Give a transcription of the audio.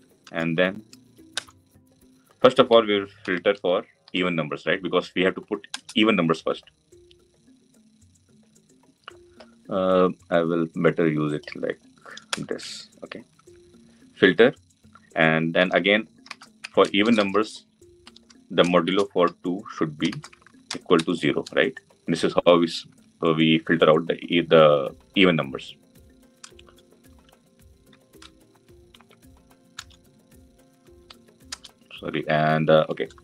And then first of all, we will filter for even numbers, right? Because we have to put even numbers first. I will better use it like this. Okay, filter, and then again for even numbers, the modulo for 2 should be equal to 0, right? This is how we filter out the even numbers. Sorry, and okay.